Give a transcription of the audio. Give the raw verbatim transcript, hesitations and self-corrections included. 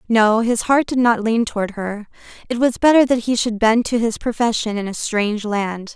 No, his heart did not lean toward her. It was better that he should bend to his profession in a strange land.